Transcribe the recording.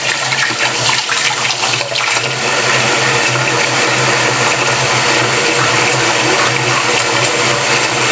(no speech)